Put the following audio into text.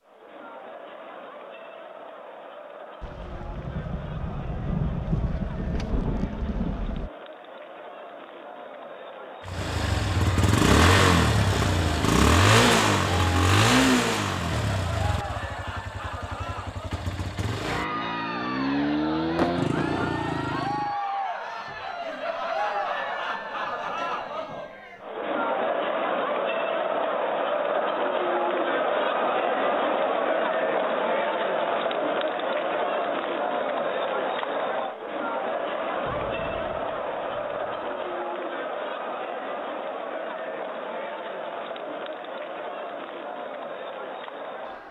(no speech)